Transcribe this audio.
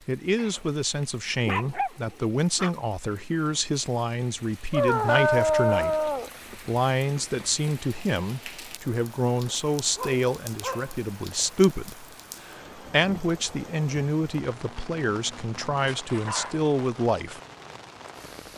It is with a sense of shame that the wincing author hears his lines repeated night after night, lines that seem to him to have grown so stale and disreputably stupid, and which the ingenuity of the players contrives to instill with life.